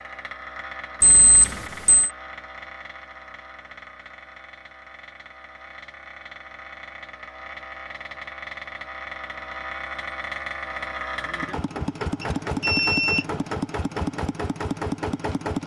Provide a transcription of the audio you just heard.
(no speech)